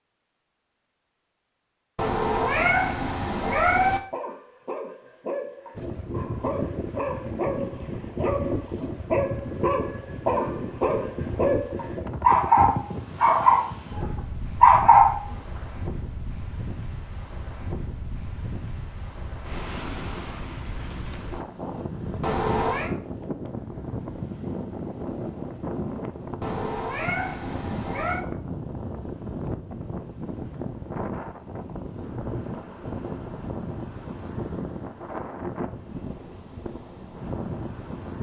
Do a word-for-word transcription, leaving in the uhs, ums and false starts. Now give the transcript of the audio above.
(no speech)